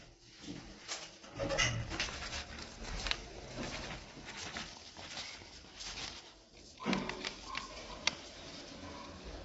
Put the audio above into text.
(no speech)